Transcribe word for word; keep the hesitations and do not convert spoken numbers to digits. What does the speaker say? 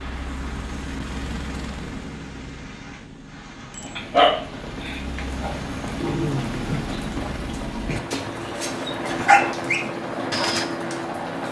(no speech)